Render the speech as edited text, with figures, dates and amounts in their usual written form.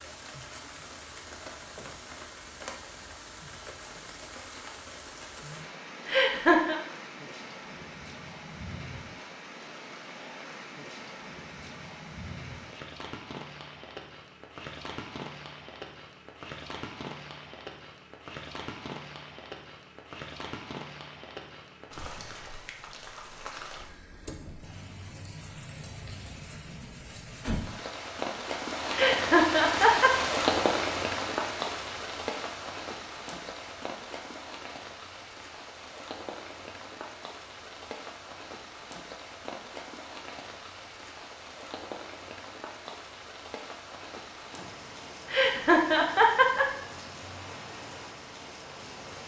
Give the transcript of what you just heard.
(no speech)